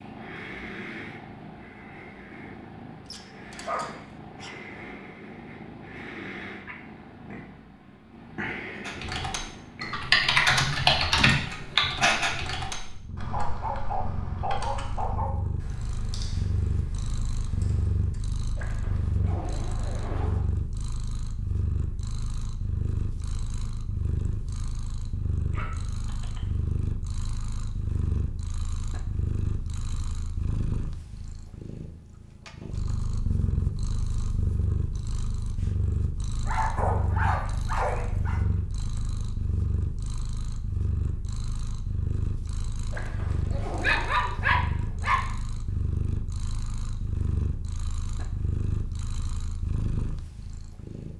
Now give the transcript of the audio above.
(no speech)